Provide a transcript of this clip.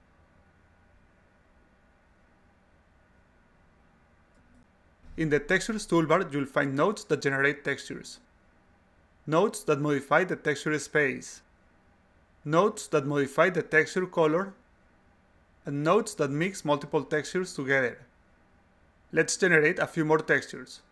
In the Textures toolbar, you'll find nodes that generate textures, nodes that modify the texture space, nodes that modify the texture color, and nodes that mix multiple textures together. Let's generate a few more textures.